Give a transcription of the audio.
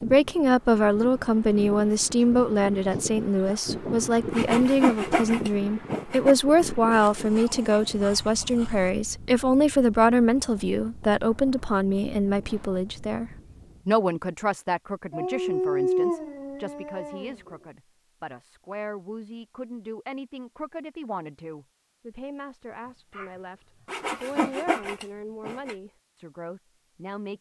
The breaking up of our little company when the steamboat landed at St. Louis was like the ending of a pleasant dream. It was worthwhile for me to go to those western prairies, if only for the broader mental view that opened upon me in my pupillage there. No one could trust that crooked magician, for instance, just because he is crooked. But a square woozy couldn't do anything crooked if he wanted to. The paymaster asked when I left, "Going where one can earn more money?" Sir Growth, now make